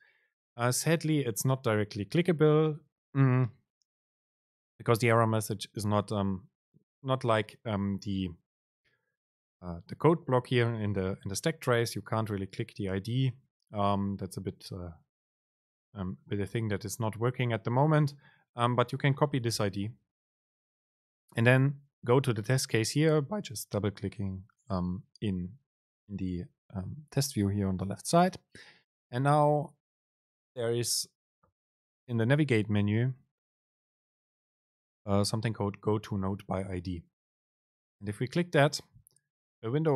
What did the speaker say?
Sadly, it's not directly clickable because the error message is not like the code block here in the stack trace. You can't really click the ID. That's a bit a thing that is not working at the moment. But you can copy this ID and then go to the test case here by just double clicking in the test view here on the left side. And now there is in the navigate menu something called go to node by ID. And if we click that, a window